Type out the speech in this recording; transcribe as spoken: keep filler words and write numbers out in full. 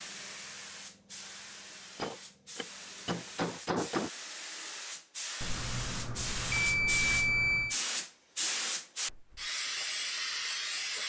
(no speech)